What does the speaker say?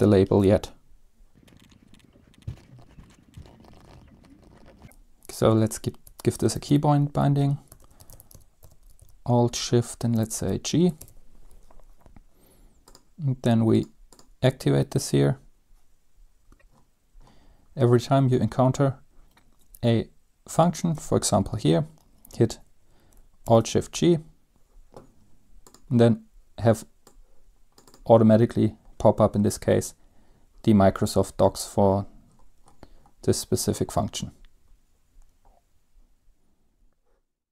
the label yet. So let's give this a key binding. Alt Shift and let's say G. And then we activate this here. Every time you encounter a function, for example here, hit Alt Shift G, and then have automatically pop up, in this case, the Microsoft Docs for this specific function.